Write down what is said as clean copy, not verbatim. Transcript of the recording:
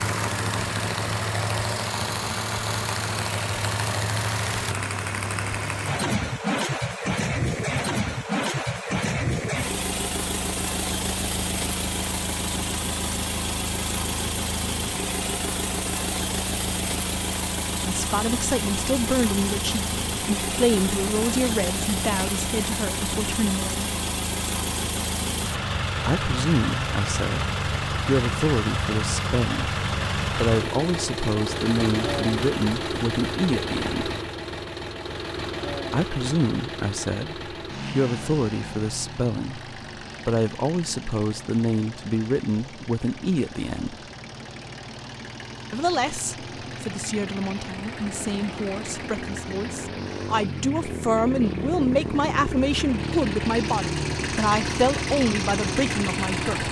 A spot of excitement still burned in either cheek, and flamed to a rosier red as he bowed his head to her before turning away. I presume, I said, you have authority for this spell, but I have always supposed the name to be written with an E at the end. I presume, I said, you have authority for this spelling, but I have always supposed the name to be written with an E at the end. Nevertheless, said the Sieur de la Montagne in the same hoarse, breathless voice, I do affirm and will make my affirmation good with my body, that I fell only by the breaking of my girth,